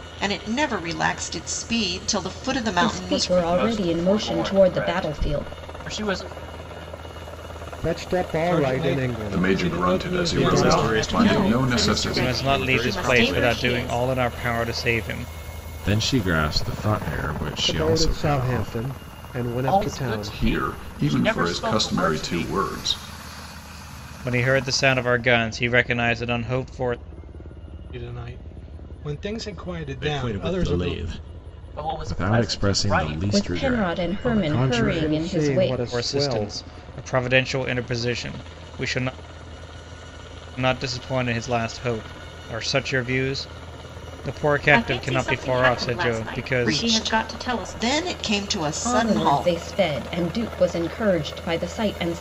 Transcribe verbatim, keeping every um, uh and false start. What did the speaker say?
and it never relaxed its speed till the foot of the mountain was... His feet were already in motion toward the battlefield. She was... Fetched up all right in England. The Major grunted as he realized, finding no necessity. We must not leave this place without doing all in our power to save him. Then she grasped the front hair, which she also Southampton, and went up to town. Here, even for his customary two words. When he heard the sound of our guns, he recognized an unhoped for tonight. When things had quieted down, others were without expressing the least regret. With Penrod and Herman hurrying in his wake for assistance, a providential interposition, we shall not not disappoint in his last hope. Are such your views? The poor captive cannot be far off, said Joe, because she has got to tell us. Then it came to a sudden halt. They sped, and Duke was encouraged by the sight and